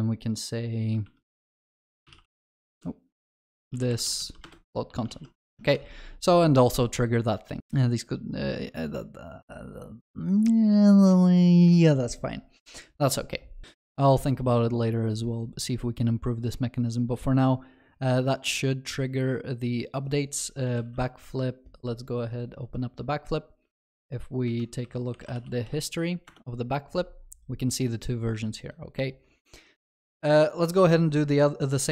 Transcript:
And we can say this load content. Okay, so and also trigger that thing. These could yeah, that's fine. That's okay. I'll think about it later as well, see if we can improve this mechanism. But for now, that should trigger the updates. Backflip, let's go ahead, open up the backflip. If we take a look at the history of the backflip, we can see the two versions here, okay? Let's go ahead and do the same